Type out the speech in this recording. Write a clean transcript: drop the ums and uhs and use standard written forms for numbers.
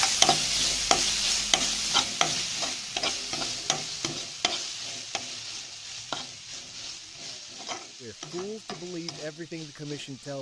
We're fools to believe everything the Commission tells